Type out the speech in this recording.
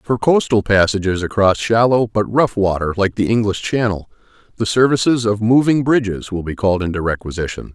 For coastal passages across shallow but rough water like the English Channel, the services of moving bridges will be called into requisition.